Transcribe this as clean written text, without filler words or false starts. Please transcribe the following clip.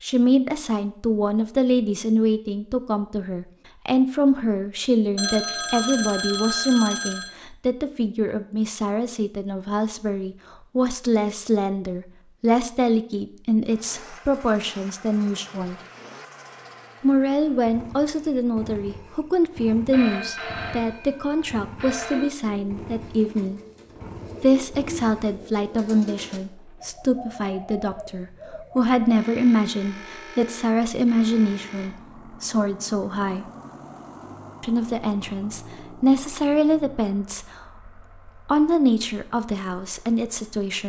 She made a sign to one of the ladies in waiting to come to her, and from her she learned that everybody was remarking that the figure of Miss Sarah Seyton of Halsbury was less slender, less delicate in its proportions than usual. Morrel went also to the notary, who confirmed the news that the contract was to be signed that evening. This exalted flight of ambition stupefied the doctor, who had never imagined that Sarah's imagination soared so high. The of the entrance necessarily depends on the nature of the house and its situation.